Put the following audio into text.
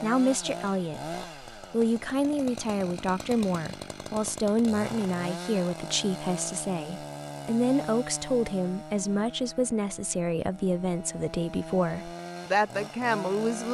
Now, Mr. Elliot, will you kindly retire with Dr. Moore, while Stone, Martin, and I hear what the chief has to say?" And then Oakes told him as much as was necessary of the events of the day before. That the camel was